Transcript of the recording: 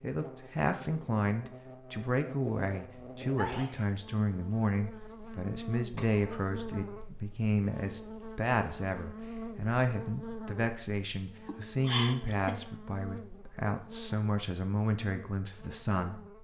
They looked half inclined to break away 2 or 3 times during the morning, but as midday approached, it became as bad as ever, and I had the vexation of seeing noon pass by without so much as a momentary glimpse of the sun.